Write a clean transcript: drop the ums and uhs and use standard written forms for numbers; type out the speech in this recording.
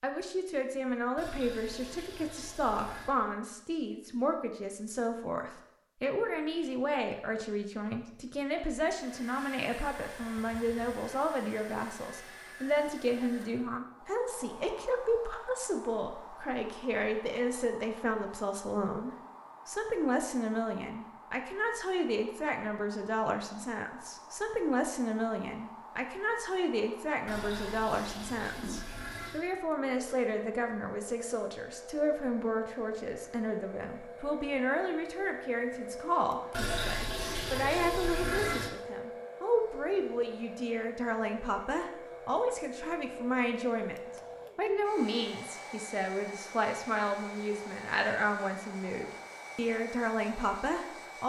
I wish you to examine all their papers, certificates of stock, bonds, deeds, mortgages, and so forth. It were an easy way, Archie rejoined, to get in possession to nominate a puppet from among the nobles already your vassals, and then to get him to do harm. Elsie, it can't be possible, cried Harry the instant they found themselves alone. Something less than $1 million. I cannot tell you the exact numbers of dollars and cents. Something less than $1 million. I cannot tell you the exact numbers of dollars and cents. 3 or 4 minutes later, the governor with 6 soldiers, 2 of whom bore torches, entered the room. "'Twill be an early return of Carrington's call," he said, "but I have a little business with him." "Oh, bravely, you dear, darling papa. Always contriving for my enjoyment." "By no means," he said with a slight smile of amusement at her unwonted mood. "Dear, darling papa.